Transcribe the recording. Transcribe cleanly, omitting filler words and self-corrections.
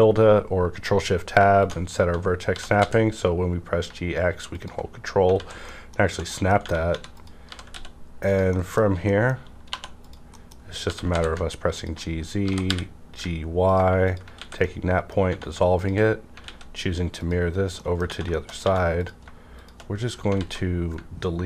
tilde or Control-Shift-Tab and set our vertex snapping. So when we press GX, we can hold Control and actually snap that. And from here, it's just a matter of us pressing GZ, GY, taking that point, dissolving it, choosing to mirror this over to the other side. We're just going to delete